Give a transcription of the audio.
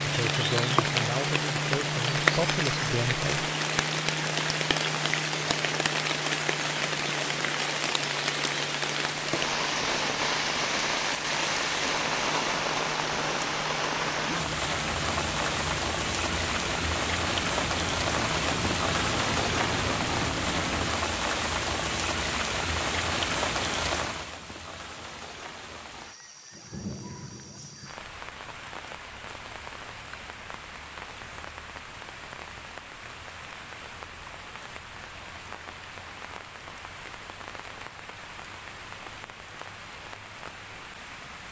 Deze boom is in België groot genoeg kattelijke binnenkomt.